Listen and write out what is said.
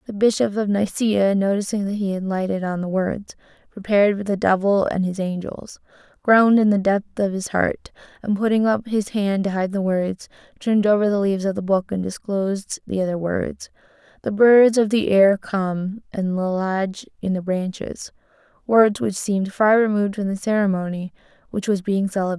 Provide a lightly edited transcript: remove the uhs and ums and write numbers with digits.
The Bishop of Nicaea, noticing that he had lighted on the words, "Prepared for the devil and his angels," groaned in the depth of his heart, and putting up his hand to hide the words, turned over the leaves of the book and disclosed the other words. "The birds of the air come and lodge in the branches," words which seemed far removed from the ceremony which was being celebrated.